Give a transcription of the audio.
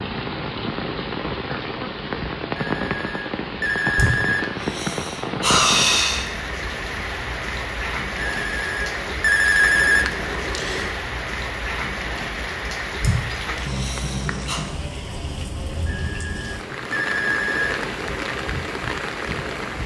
(no speech)